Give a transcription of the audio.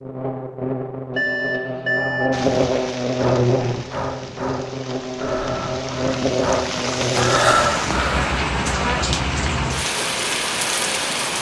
(no speech)